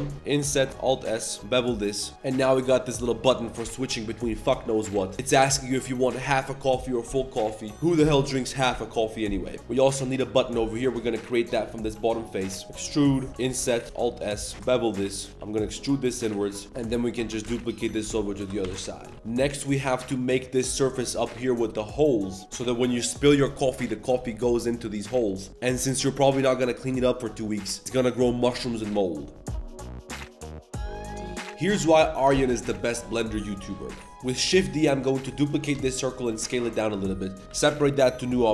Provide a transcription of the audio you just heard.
Inset, Alt-S, bevel this. And now we got this little button for switching between fuck knows what. It's asking you if you want half a coffee or full coffee. Who the hell drinks half a coffee anyway? We also need a button over here. We're gonna create that from this bottom face. Extrude, Inset, Alt-S, bevel this. I'm gonna extrude this inwards, and then we can just duplicate this over to the other side. Next, we have to make this surface up here with the holes, so that when you spill your coffee, the coffee goes into these holes. And since you're probably not gonna clean it up for 2 weeks, it's gonna grow mushrooms and mold. Here's why Aryan is the best Blender YouTuber. With Shift D, I'm going to duplicate this circle and scale it down a little bit. Separate that to new object.